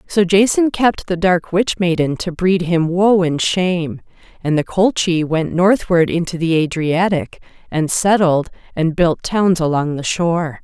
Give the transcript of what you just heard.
So Jason kept the Dark Witch Maiden to breed him woe and shame, and the Colchi went northward into the Adriatic and settled and built towns along the shore.